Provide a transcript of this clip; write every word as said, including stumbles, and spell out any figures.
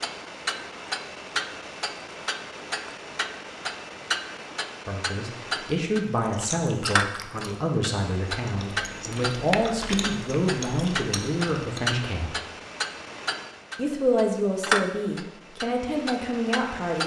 Issued by a Sally Port on the other side of the town, and with all speed rode round to the rear of the French camp. Youthful as you will still be, can I attend my coming out party